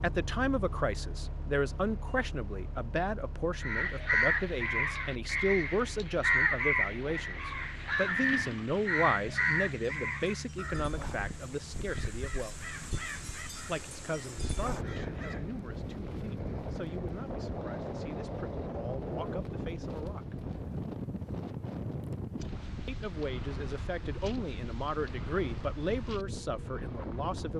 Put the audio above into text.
At the time of a crisis, there is unquestionably a bad apportionment of productive agents and a still worse adjustment of their valuations. But these in no wise negative the basic economic fact of the scarcity of wealth. Like its cousin, the starfish has numerous 2 feet, so you would not be surprised to see this prickly ball walk up the face of a rock. The rate of wages is affected only in a moderate degree, but laborers suffer in the loss of